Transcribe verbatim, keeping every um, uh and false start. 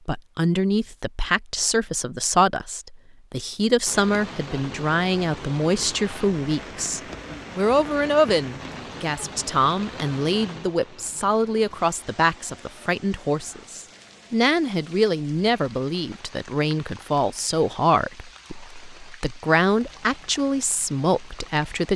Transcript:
But underneath the packed surface of the sawdust, the heat of summer had been drying out the moisture for weeks. "We're over an oven," gasped Tom, and laid the whip solidly across the backs of the frightened horses. Nan had really never believed that rain could fall so hard. The ground actually smoked after the